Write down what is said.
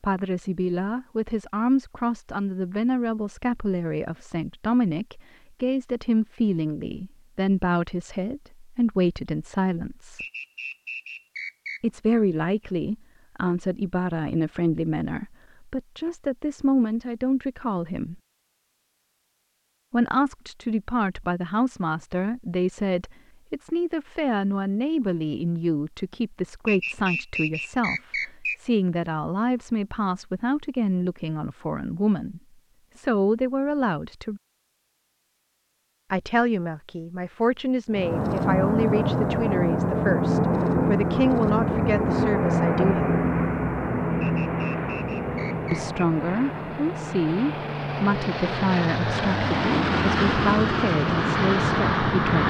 Padre Sibilla, with his arms crossed under the venerable scapulary of St. Dominic, gazed at him feelingly, then bowed his head and waited in silence. "It's very likely," answered Ibarra in a friendly manner, "but just at this moment I don't recall him." When asked to depart by the housemaster, they said, "It's neither fair nor neighbourly in you to keep this great sight to yourself, seeing that our lives may pass without again looking on a foreign woman." So they were allowed to. "I tell you, Marquis, my fortune is made if I only reach the Tuileries the first, for the king will not forget the service I do him." "Is stronger, we'll see," muttered the friar abstractedly, as with bowed head and slow step he tread